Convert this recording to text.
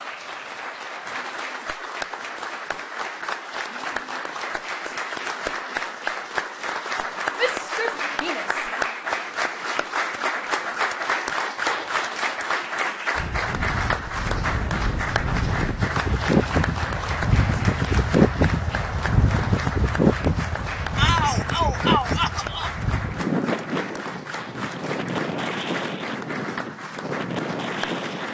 (no speech)